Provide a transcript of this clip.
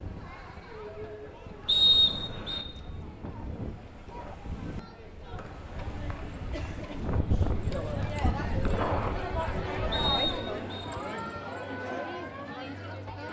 (no speech)